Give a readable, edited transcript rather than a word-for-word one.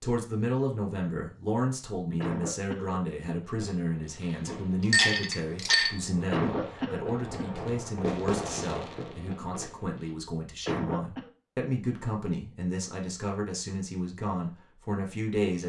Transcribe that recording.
Towards the middle of November, Lawrence told me that Messer Grande had a prisoner in his hands whom the new secretary, Bucinello, had ordered to be placed in the worst cell, and who consequently was going to share mine. He kept me good company, and this I discovered as soon as he was gone, for in a few days I